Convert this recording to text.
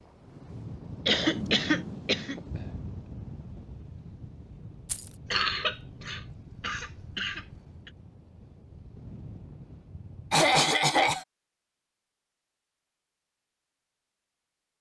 (no speech)